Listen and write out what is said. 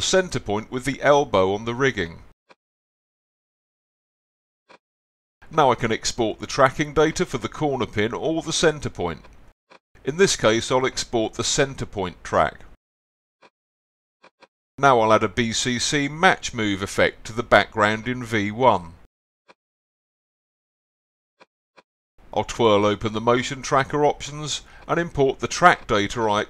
centre point with the elbow on the rigging. Now I can export the tracking data for the corner pin or the centre point. In this case I'll export the centre point track. Now I'll add a BCC match move effect to the background in V1. I'll twirl open the motion tracker options and import the track data I